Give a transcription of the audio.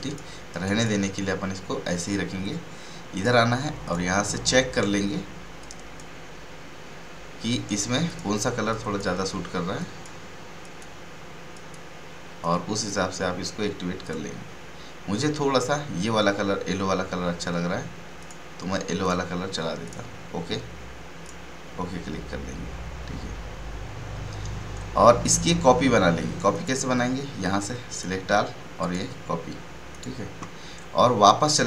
ठीक, रहने देने के लिए अपन इसको ऐसे ही रखेंगे। इधर आना है और यहाँ से चेक कर लेंगे कि इसमें कौन सा कलर थोड़ा ज़्यादा सूट कर रहा है और उस हिसाब से आप इसको एक्टिवेट कर लेंगे। मुझे थोड़ा सा ये वाला कलर, येलो वाला कलर अच्छा लग रहा है, तो मैं येलो वाला कलर चला देता हूँ। ओके क्लिक कर देंगे, ठीक है। और इसकी कॉपी बना लेंगे। कॉपी कैसे बनाएंगे, यहाँ से सिलेक्ट ऑल और ये कॉपी, ठीक है। और वापस